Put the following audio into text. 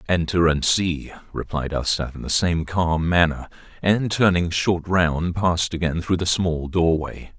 "Enter and see," replied Ustad in the same calm manner, and turning short round, passed again through the small doorway.